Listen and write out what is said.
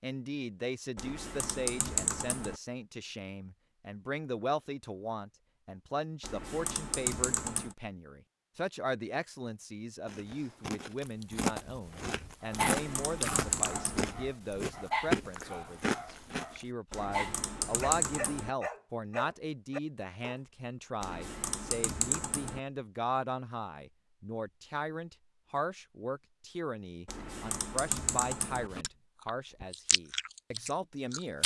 Indeed, they seduce the sage and send the saint to shame, and bring the wealthy to want, and plunge the fortune-favored into penury. Such are the excellencies of the youth which women do not own, and they more than suffice to give those the preference over these. She replied, Allah give thee health, for not a deed the hand can try, save neath the hand of God on high, nor tyrant harsh work tyranny, uncrushed by tyrant harsh as he. Exalt the Emir,